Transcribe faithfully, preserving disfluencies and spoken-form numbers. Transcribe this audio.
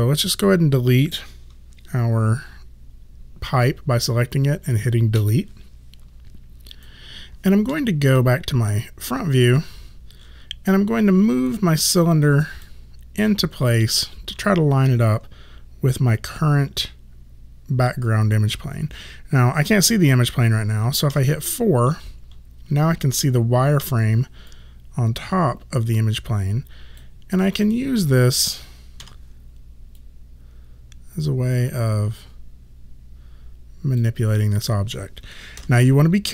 So let's just go ahead and delete our pipe by selecting it and hitting delete. And I'm going to go back to my front view, and I'm going to move my cylinder into place to try to line it up with my current background image plane. Now I can't see the image plane right now, so if I hit four, now I can see the wireframe on top of the image plane, and I can use this as a way of manipulating this object. Now you want to be careful